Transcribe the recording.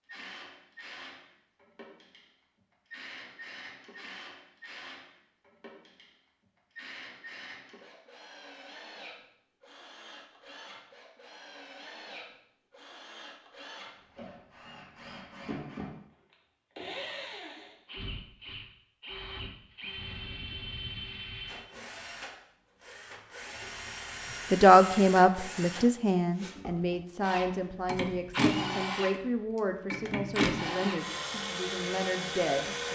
The dog came up, licked his hand, and made signs implying that he expected some great reward for signal services rendered, leaving Leonard dead